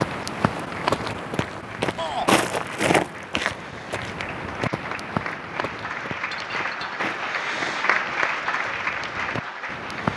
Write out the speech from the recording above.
(no speech)